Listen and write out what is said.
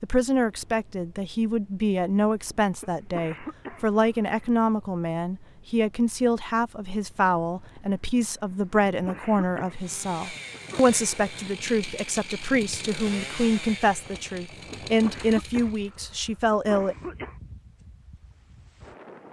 The prisoner expected that he would be at no expense that day, for like an economical man, he had concealed half of his fowl and a piece of the bread in the corner of his cell. No one suspected the truth except a priest to whom the queen confessed the truth, and in a few weeks she fell ill.